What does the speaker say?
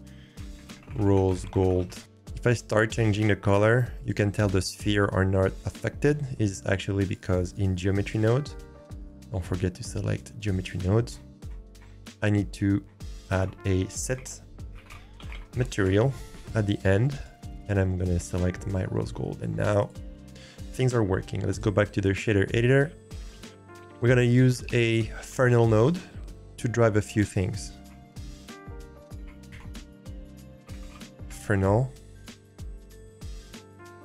rose gold. If I start changing the color, you can tell the sphere are not affected. Is actually because in geometry node, don't forget to select geometry node. I need to add a set material at the end, and I'm gonna select my rose gold. And now things are working. Let's go back to the shader editor. We're gonna use a Fernal node to drive a few things. Fernal.